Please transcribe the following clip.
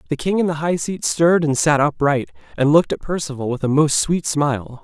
The king in the high seat stirred and sat upright, and looked at Percival with a most sweet smile.